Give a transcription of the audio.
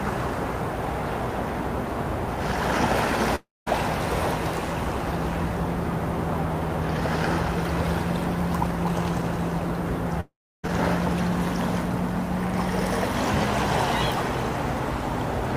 (no speech)